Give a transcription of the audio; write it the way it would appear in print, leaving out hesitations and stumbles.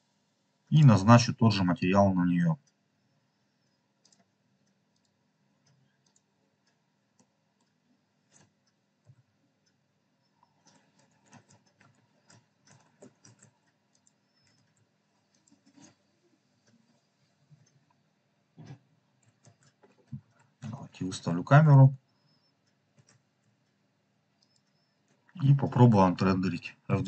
И назначу тот же материал на нее. Давайте выставлю камеру. И попробую отрендерить.